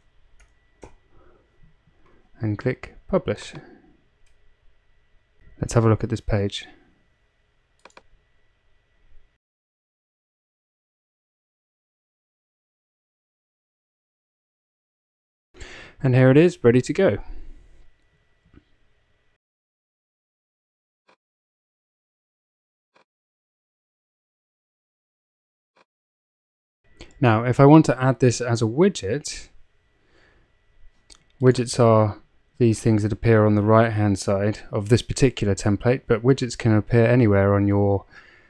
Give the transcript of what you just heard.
and click Publish. Let's have a look at this page. And here it is, ready to go. Now, if I want to add this as a widget, widgets are these things that appear on the right hand side of this particular template, but widgets can appear anywhere on your